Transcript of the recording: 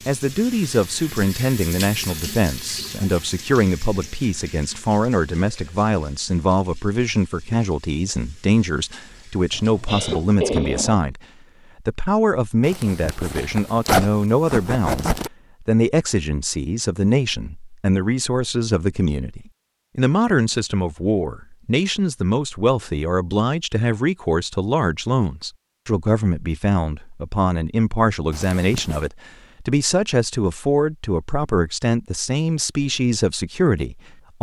As the duties of superintending the national defense and of securing the public peace against foreign or domestic violence involve a provision for casualties and dangers to which no possible limits can be assigned, the power of making that provision ought to know no other bounds than the exigencies of the nation and the resources of the community. In the modern system of war, nations the most wealthy are obliged to have recourse to large loans. The federal government be found, upon an impartial examination of it, to be such as to afford to a proper extent the same species of security